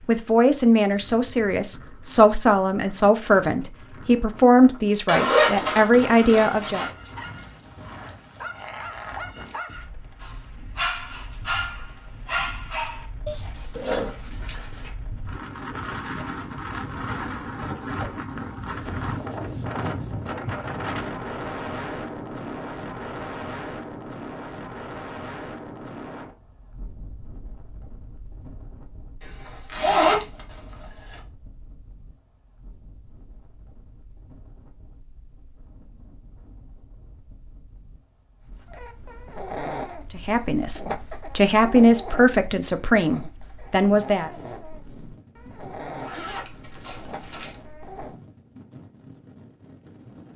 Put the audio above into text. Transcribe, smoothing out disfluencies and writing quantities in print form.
With voice and manner so serious, so solemn, and so fervent, he performed these rites that every idea of jest to happiness perfect and supreme, then was that.